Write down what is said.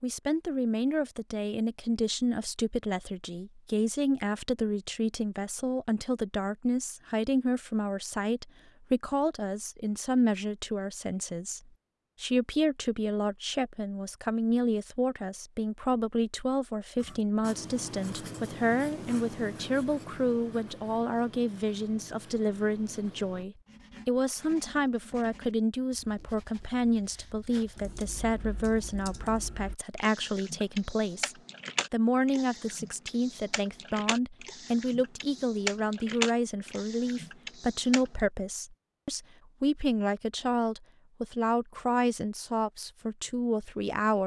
We spent the remainder of the day in a condition of stupid lethargy, gazing after the retreating vessel until the darkness, hiding her from our sight, recalled us in some measure to our senses. She appeared to be a large ship and was coming nearly athwart us, being probably 12 or 15 miles distant. With her and with her terrible crew went all our gay visions of deliverance and joy. It was some time before I could induce my poor companions to believe that this sad reverse in our prospects had actually taken place. The morning of the 16th at length dawned, and we looked eagerly around the horizon for relief, but to no purpose. Weeping like a child, with loud cries and sobs for 2 or 3 hours.